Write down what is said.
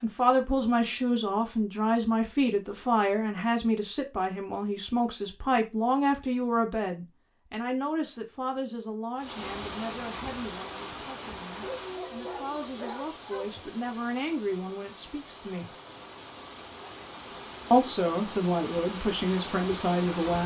and father pulls my shoes off and dries my feet at the fire, and has me to sit by him while he smokes his pipe long after you are abed. And I notice that father's is a large hand but never a heavy one when it touches me, and that father's is a rough voice but never an angry one when it speaks to me." "Also," said Lightwood, pushing his friend aside with a laugh,